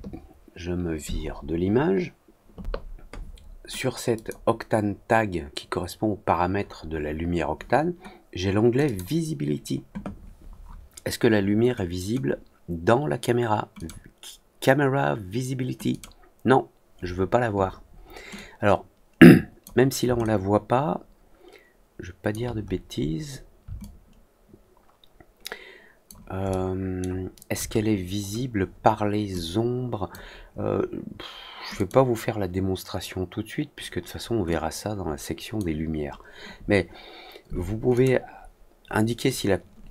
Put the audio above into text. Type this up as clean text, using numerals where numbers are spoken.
je me vire de l'image. Sur cette Octane Tag qui correspond aux paramètres de la lumière Octane, j'ai l'onglet Visibility. Est-ce que la lumière est visible dans la caméra? Camera Visibility. Non, je veux pas la voir. Alors, même si là on la voit pas, je vais pas dire de bêtises. Est-ce qu'elle est visible par les ombres? Je vais pas vous faire la démonstration tout de suite, puisque de toute façon on verra ça dans la section des lumières. Mais vous pouvez indiquer si